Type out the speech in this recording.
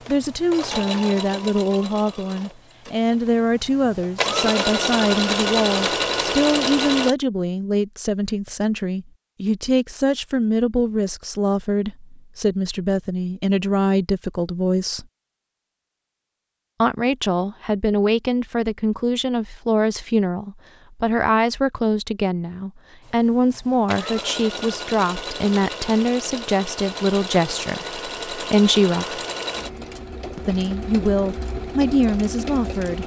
There's a tombstone near that little old hawthorn, and there are 2 others, side by side into the wall, still even legibly late 17th century. "You take such formidable risks, Lawford," said Mr. Bethany in a dry, difficult voice. Aunt Rachel had been awakened for the conclusion of Flora's funeral, but her eyes were closed again now, and once more her cheek was dropped in that tender, suggestive little gesture, and she rocked. "Bethany, you will—" "My dear Mrs. Lawford,"